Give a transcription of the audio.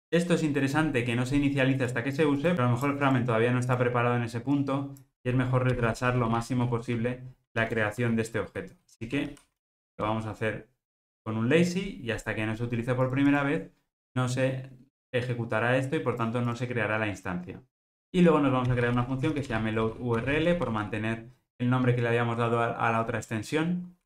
Esto es interesante que no se inicialice hasta que se use, pero a lo mejor el Fragment todavía no está preparado en ese punto y es mejor retrasar lo máximo posible la creación de este objeto. Así que lo vamos a hacer con un lazy y hasta que no se utilice por primera vez no se ejecutará esto y por tanto no se creará la instancia. Y luego nos vamos a crear una función que se llame loadURL por mantener el nombre que le habíamos dado a la otra extensión.